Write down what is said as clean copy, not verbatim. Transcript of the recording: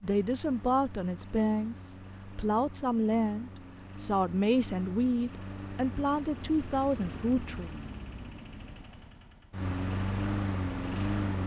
They disembarked on its banks, plowed some land, sowed maize and wheat, and planted 2,000 fruit trees.